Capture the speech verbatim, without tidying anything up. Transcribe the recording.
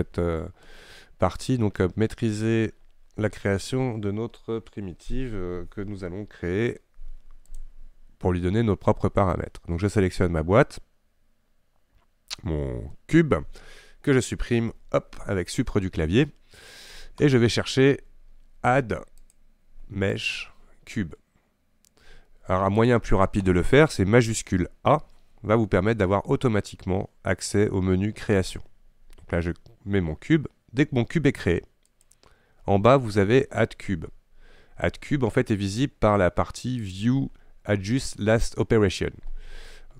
cette euh, partie, donc euh, maîtriser la création de notre primitive euh, que nous allons créer pour lui donner nos propres paramètres. Donc je sélectionne ma boîte, mon cube, que je supprime, hop, avec supre du clavier, et je vais chercher Add Mesh Cube. Alors un moyen plus rapide de le faire, c'est majuscule A, va vous permettre d'avoir automatiquement accès au menu création. Donc là je mets mon cube, dès que mon cube est créé, en bas vous avez Add Cube. Add Cube en fait est visible par la partie View Adjust Last Operation.